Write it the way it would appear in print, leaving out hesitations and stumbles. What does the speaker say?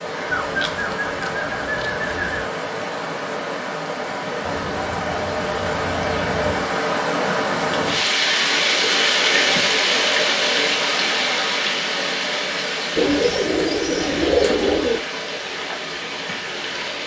(no speech)